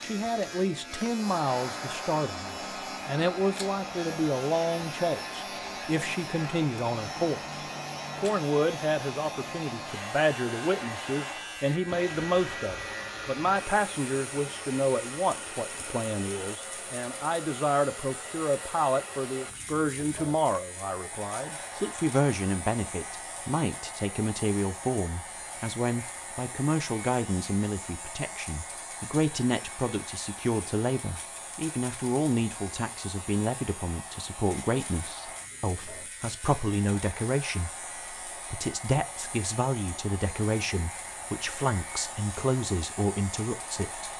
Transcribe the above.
She had at least 10 miles to start on, and it was likely to be a long chase if she continued on her course. Cornwood had his opportunity to badger the witnesses, and he made the most of it. But my passengers wish to know at once what the plan is, and I desire to procure a pilot for the excursion tomorrow, I replied. Such reversion and benefit might take a material form, as when, by commercial guidance and military protection, a greater net product is secured to labour, even after all needful taxes have been levied upon it to support greatness. Wealth has properly no decoration, but its depth gives value to the decoration which flanks, encloses or interrupts it.